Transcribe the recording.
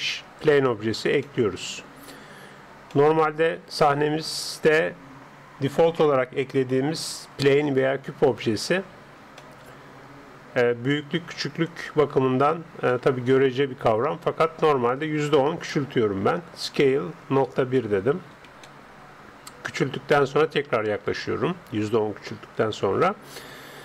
plane objesi ekliyoruz. Normalde sahnemizde default olarak eklediğimiz plane veya küp objesi büyüklük küçüklük bakımından tabi görece bir kavram, fakat normalde %10 küçültüyorum ben. Scale .1 dedim. Küçülttükten sonra tekrar yaklaşıyorum. %10 küçülttükten sonra.